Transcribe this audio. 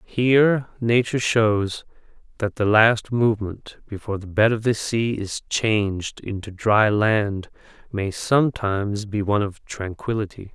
Here, nature shows that the last movement before the bed of the sea is changed into dry land may sometimes be one of tranquility.